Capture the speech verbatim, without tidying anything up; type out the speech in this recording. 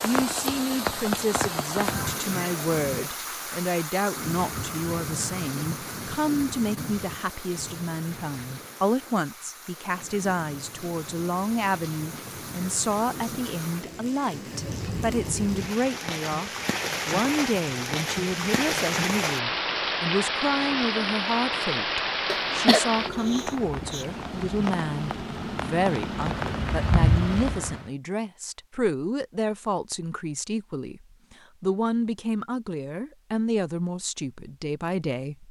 You sea-nude princess exact to my word, and I doubt not you are the same, come to make me the happiest of mankind. All at once he cast his eyes towards a long avenue, and saw at the end a light, but it seemed a great way off. One day when she had hid herself in the wood, and was crying over her hard fate, she saw coming towards her a little man, very ugly, but magnificently dressed. True, their faults increased equally. The one became uglier, and the other more stupid, day by day.